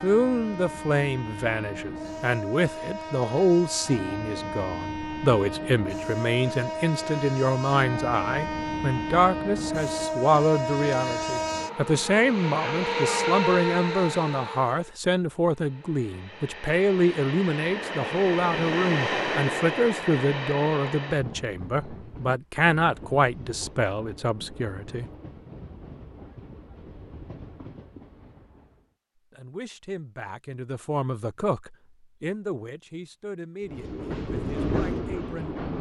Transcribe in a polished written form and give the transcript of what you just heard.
Soon the flame vanishes, and with it the whole scene is gone, though its image remains an instant in your mind's eye when darkness has swallowed the reality. At the same moment the slumbering embers on the hearth send forth a gleam which palely illuminates the whole outer room, and flickers through the door of the bedchamber, but cannot quite dispel its obscurity. And wished him back into the form of the cook, in the which he stood immediately with his white apron